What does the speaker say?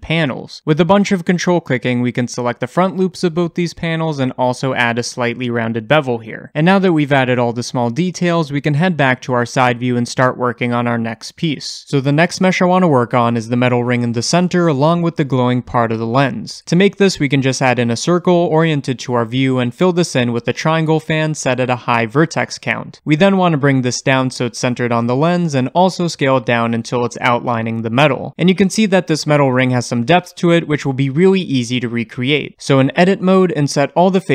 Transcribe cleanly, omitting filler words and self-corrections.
panels. With a bunch of control clicking, we can select the front loops of both these panels and also add a slightly rounded bevel here. And now that we've added all the small details, we can head back to our side view and start working on our next piece. So the next mesh I want to work on is the metal ring in the center along with the glowing part of the lens. To make this, we can just add in a circle oriented to our view and fill this in with a triangle fan set at a high vertex count. We then want to bring this down so it's centered on the lens and also scale it down until it's outlining the metal. And you can see that this metal ring has some depth to it, which will be really easy to recreate. So in edit mode, and set all the